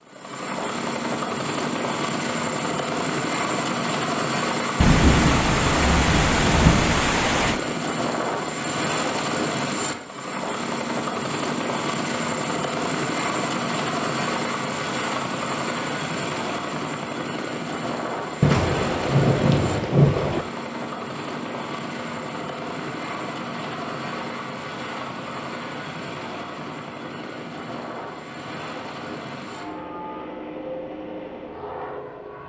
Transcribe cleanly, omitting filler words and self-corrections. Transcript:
(no speech)